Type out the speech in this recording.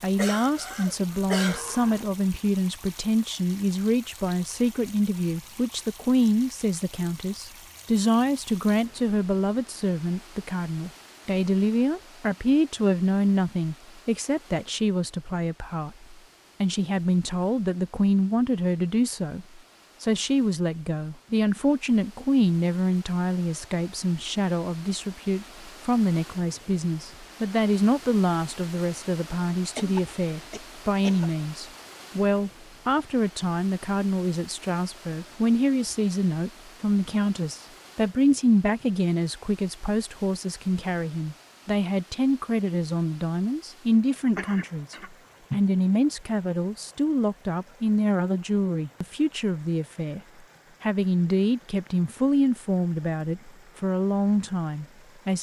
A last and sublime summit of impudence pretension is reached by a secret interview, which the Queen, says the Countess, desires to grant to her beloved servant, the Cardinal. Gay d'Oliva appeared to have known nothing, except that she was to play a part, and she had been told that the Queen wanted her to do so, so she was let go. The unfortunate Queen never entirely escaped some shadow of disrepute from the necklace business. But that is not the last of the rest of the parties to the affair, by any means. Well, after a time the Cardinal is at Strasbourg, when he receives a note from the Countess that brings him back again as quick as post horses can carry him. They had 10 creditors on the diamonds in different countries, and an immense capital still locked up in their other jewellery. The future of the affair, having indeed kept him fully informed about it for a long time.